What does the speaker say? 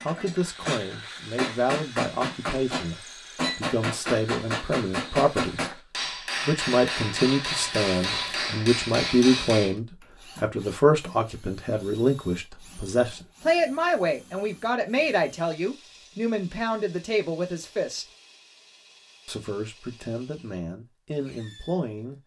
How could this claim, made valid by occupation, become stable and permanent property, which might continue to stand and which might be reclaimed after the first occupant had relinquished possession? Play it my way, and we've got it made, I tell you. Newman pounded the table with his fist. So first, pretend that man, in employing